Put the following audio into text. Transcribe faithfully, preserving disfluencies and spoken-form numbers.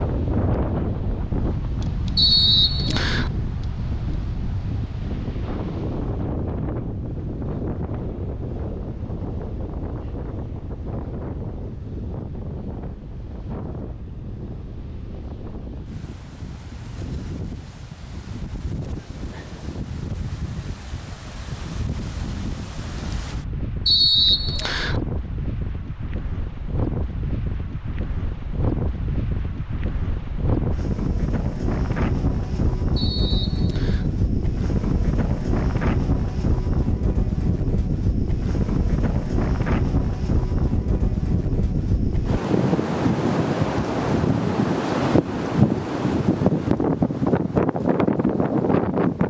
(no speech)